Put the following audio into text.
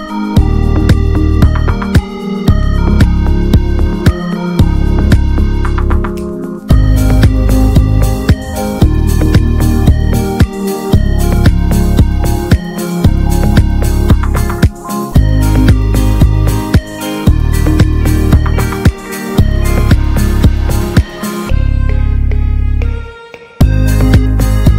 (no speech)